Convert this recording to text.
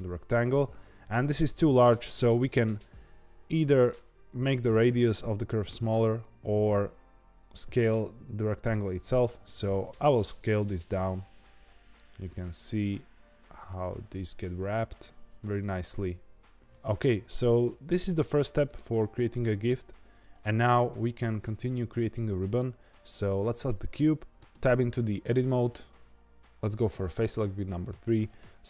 the rectangle, and this is too large, so we can either make the radius of the curve smaller or scale the rectangle itself. So I will scale this down. You can see how these get wrapped very nicely. Okay, so this is the first step for creating a gift, and now we can continue creating the ribbon. So let's select the cube, tab into the edit mode. Let's go for face select with number 3,